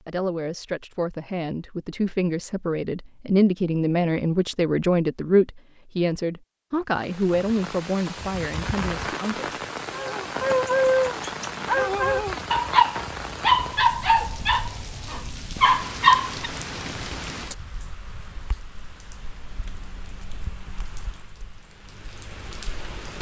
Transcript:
A Delaware stretched forth a hand, with the 2 fingers separated, and indicating the manner in which they were joined at the root, he answered, Hawkeye, who had only forborne to fire in tenderness to Uncas.